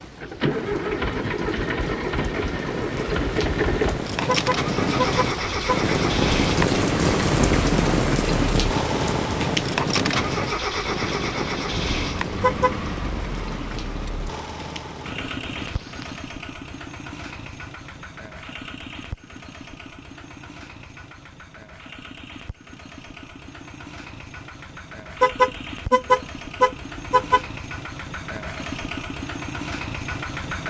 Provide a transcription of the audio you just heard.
(no speech)